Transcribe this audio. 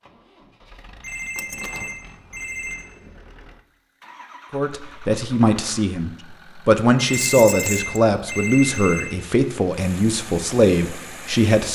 That he might see him. But when she saw that his collapse would lose her a faithful and useful slave, she had